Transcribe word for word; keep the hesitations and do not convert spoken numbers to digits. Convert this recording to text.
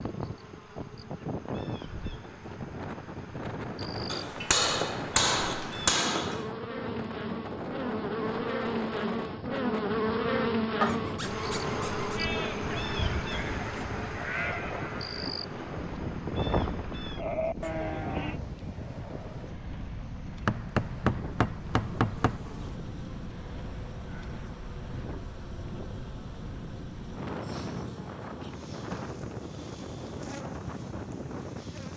(no speech)